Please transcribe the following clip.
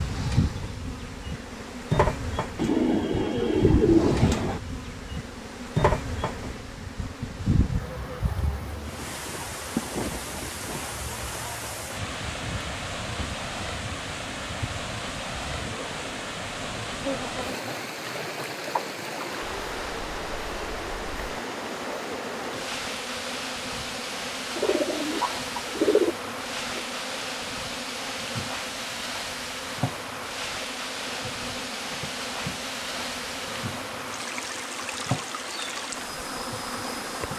(no speech)